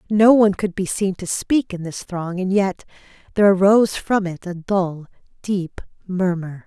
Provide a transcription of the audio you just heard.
No one could be seen to speak in this throng, and yet there arose from it a dull, deep murmur.